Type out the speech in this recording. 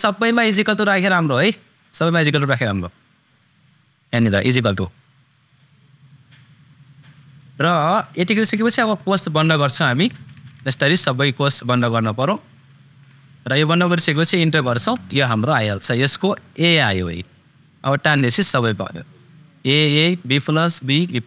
सबैमा equal to राखे राम्रो है सबैमा इक्वल टु राखे राम्रो यहाँनिर इक्वल टु र यति गरिसकेपछि अब कोष बन्द गर्छौँ हामी जसरी सबै कोष बन्द गर्न पर्यो र यो बन्द गरिसकेपछि इन्टर गर्छौँ यो हाम्रो आइहाल्छ यसको ए आयो है अब टान्नेपछि सबै भयो ए बी प्लस बी